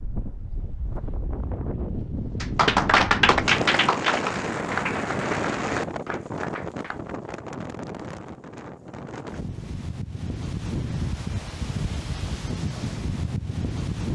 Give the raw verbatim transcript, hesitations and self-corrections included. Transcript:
(no speech)